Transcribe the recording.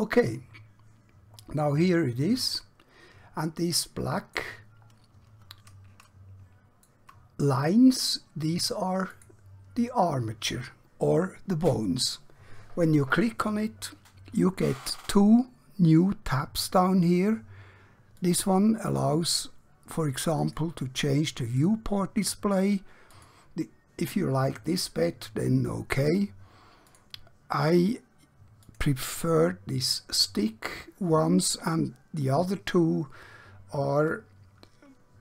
Okay, now here it is, and these black lines, these are the armature or the bones. When you click on it, you get 2 new tabs down here. This one allows, for example, to change the viewport display. If you like this bed, then okay. I prefer this stick ones, and the other 2 are